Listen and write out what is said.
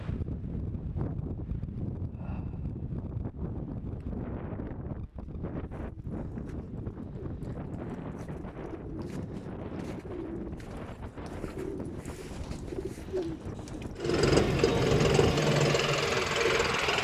(no speech)